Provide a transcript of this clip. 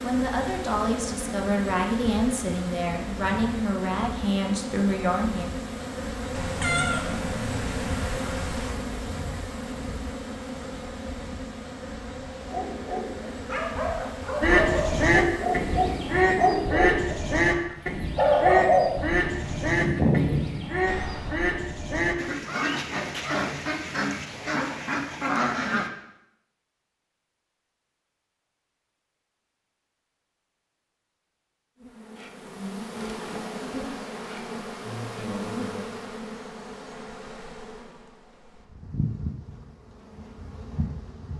When the other dollies discovered Raggedy Ann sitting there, running her rag hands through her yarn hair,